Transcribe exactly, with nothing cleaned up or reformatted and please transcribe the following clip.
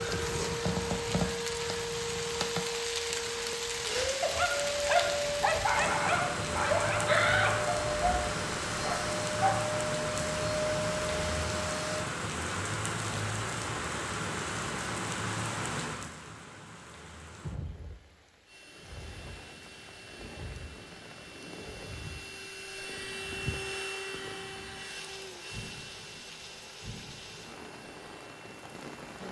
(no speech)